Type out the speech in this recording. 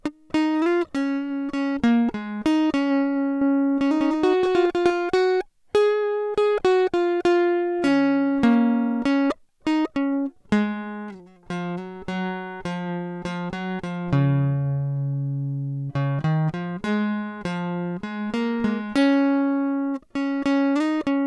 (no speech)